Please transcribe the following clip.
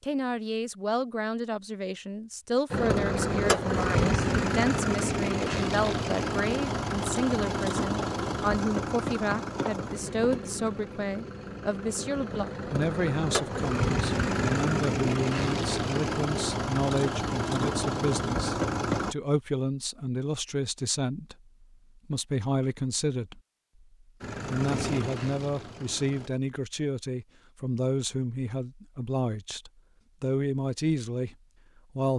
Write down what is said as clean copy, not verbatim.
Thénardier's well-grounded observation still further obscured from eyes the dense mystery which enveloped that grave and singular person on whom Courfeyrac had bestowed the sobriquet of Monsieur Leblanc. In every House of Commons, a member who unites eloquence, knowledge, and habits of business to opulence and illustrious descent must be highly considered, and that he had never received any gratuity from those whom he had obliged, though he might easily, while